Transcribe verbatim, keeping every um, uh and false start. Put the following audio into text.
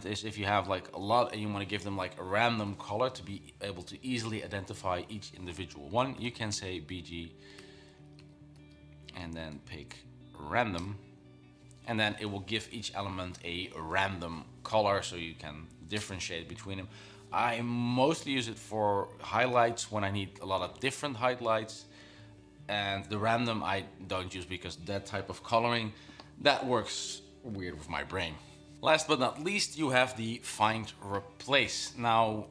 is if you have like a lot and you want to give them like a random color to be able to easily identify each individual one, you can say B G and then pick random, and then it will give each element a random color so you can differentiate between them. I mostly use it for highlights when I need a lot of different highlights, and the random I don't use because that type of coloring, that works weird with my brain. Last but not least, you have the find replace. Now,